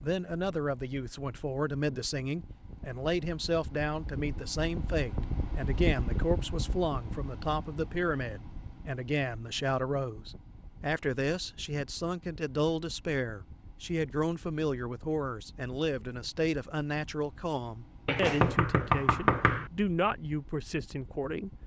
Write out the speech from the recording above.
Then another of the youths went forward amid the singing, and laid himself down to meet the same fate, and again the corpse was flung from the top of the pyramid, and again the shout arose. After this she had sunk into dull despair. She had grown familiar with horrors, and lived in a state of unnatural calm. Head into temptation. Do not you persist in courting.